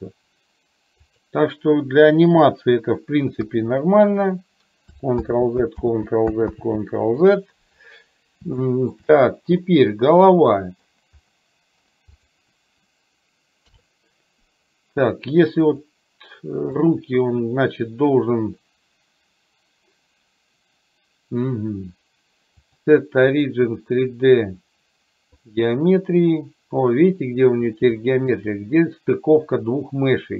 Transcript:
Так что для анимации это в принципе нормально. Ctrl-Z, Ctrl-Z, Ctrl-Z. Так, теперь голова. Так, если вот руки он, значит, должен... Set Origin 3D геометрии. О, видите, где у него теперь геометрия? Где стыковка двух мешей.